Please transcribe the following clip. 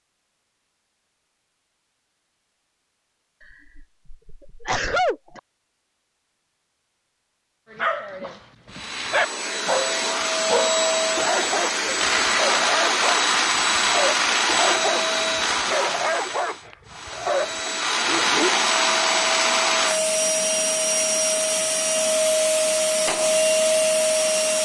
(no speech)